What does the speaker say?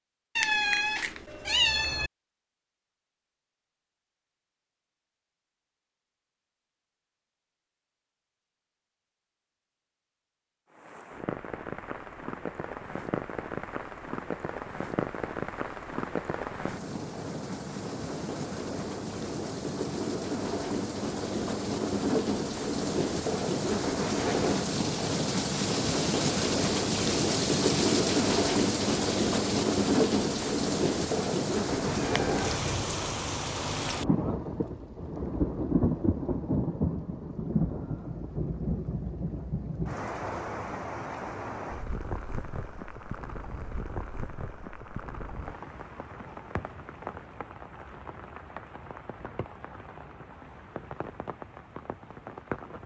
(no speech)